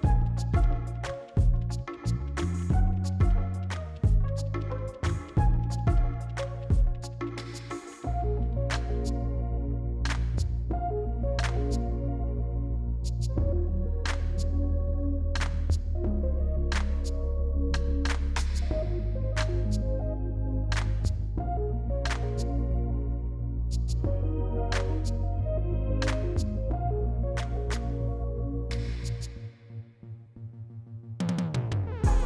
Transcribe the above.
(no speech)